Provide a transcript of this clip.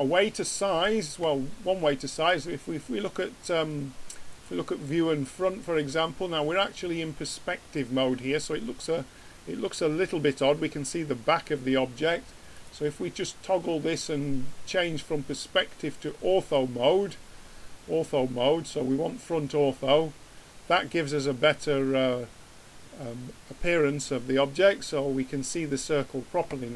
a way to size, well, one way to size, if we look at view and front, for example, now we're actually in perspective mode here, so it looks a little bit odd. We can see the back of the object. So if we just toggle this and change from perspective to ortho mode, so we want front ortho, that gives us a better appearance of the object, so we can see the circle properly